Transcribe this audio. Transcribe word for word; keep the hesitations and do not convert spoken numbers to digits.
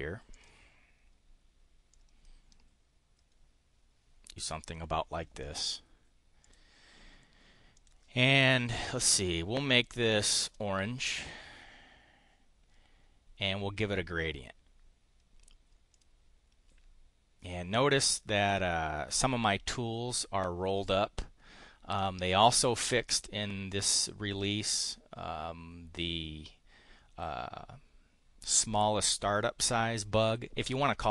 here. Do something about like this. And let's see, we'll make this orange and we'll give it a gradient. And notice that uh, some of my tools are rolled up. Um, they also fixed in this release um, the uh, smallest startup size bug, if you want to call